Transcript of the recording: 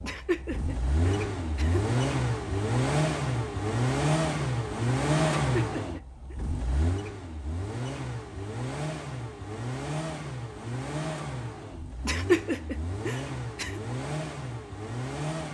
(no speech)